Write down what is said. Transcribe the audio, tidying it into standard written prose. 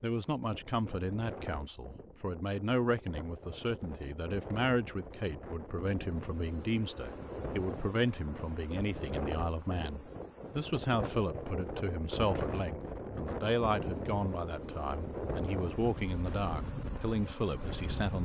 There was not much comfort in that counsel, for it made no reckoning with the certainty that if marriage with Kate would prevent him from being Deemster, it would prevent him from being anything in the Isle of Man. This was how Philip put it to himself at length, and the daylight had gone by that time, and he was walking in the dark, killing Philip as he sat on